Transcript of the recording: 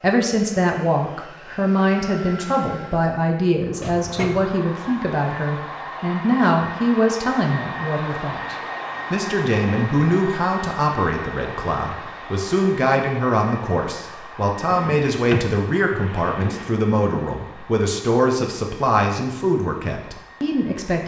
Ever since that walk, her mind had been troubled by ideas as to what he would think about her, and now he was telling her what he thought. Mr. Damon, who knew how to operate the Red Cloud, was soon guiding her on the course, while Tom made his way to the rear compartments through the motor room, where the stores of supplies and food were kept. He didn't expect